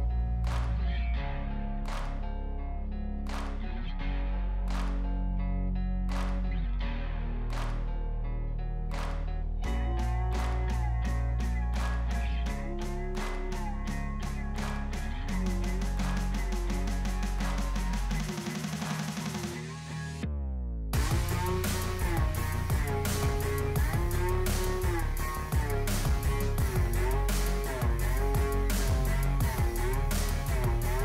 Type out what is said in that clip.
(no speech)